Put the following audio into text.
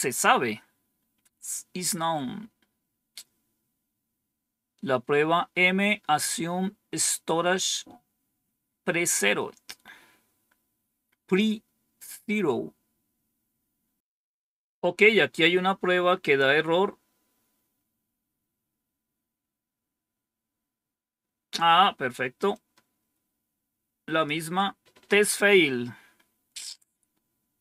se sabe. Is known. La prueba M, assume storage pre-zeroed. Pre-zero. Ok, aquí hay una prueba que da error. Ah, perfecto. La misma. Test fail.